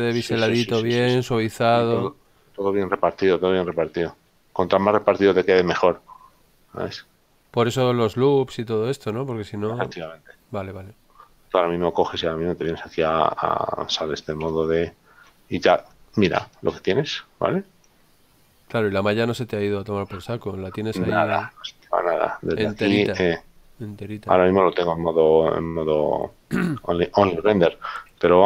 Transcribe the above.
biseladito, bien suavizado. Todo bien repartido, todo bien repartido. Cuanto más repartido te quede, mejor. ¿Sabes? Por eso los loops y todo esto, ¿no? Porque si no... Efectivamente. Vale. Tú ahora mismo coges y ahora mismo te vienes aquí a sale este modo de... Y ya, mira lo que tienes, ¿vale? Claro, y la malla no se te ha ido a tomar por saco, la tienes ahí... Nada. Desde enterita. Aquí, enterita. Ahora mismo lo tengo en modo only render, pero